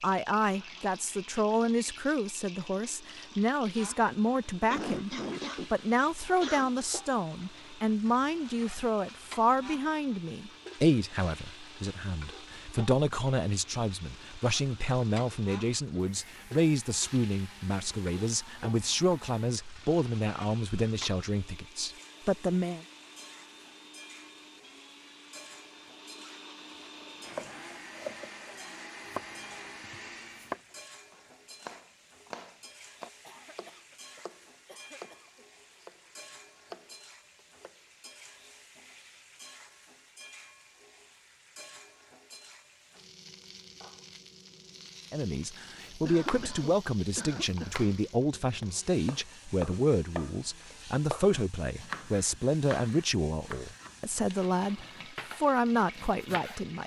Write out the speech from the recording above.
"Aye, aye, that's the Troll and his crew," said the horse. "Now he's got more to back him. But now throw down the stone, and mind you throw it far behind me." Aid, however, was at hand, for Donnaconnor and his tribesmen, rushing pell-mell from the adjacent woods, raised the swooning masqueraders, and with shrill clamours bore them in their arms within the sheltering thickets. But the man... enemies will be equipped to welcome the distinction between the old-fashioned stage, where the word rules, and the photoplay, where splendour and ritual are all, said the lad, for I'm not quite right in my